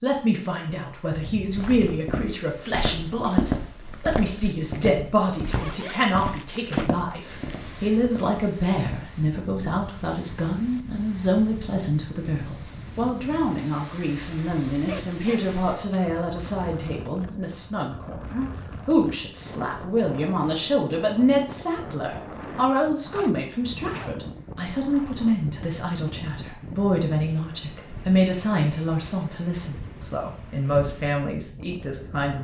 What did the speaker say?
Let me find out whether he is really a creature of flesh and blood. Let me see his dead body, since he cannot be taken alive." "He lives like a bear, never goes out without his gun, and is only pleasant with the girls." While drowning our grief and loneliness in pewter pots of ale at a side table, in a snug corner, who should slap William on the shoulder but Ned Sadler, our old schoolmate from Stratford. I suddenly put an end to this idle chatter, void of any logic, and made a sign to Larsan to listen. "So, in most families, eat this kind of